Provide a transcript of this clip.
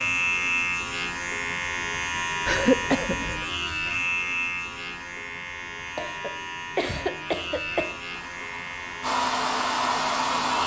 (no speech)